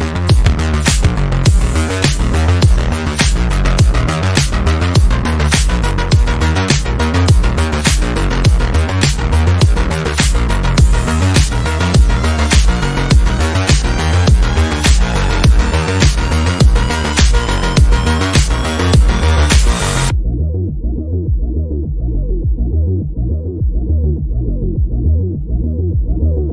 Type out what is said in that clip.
(no speech)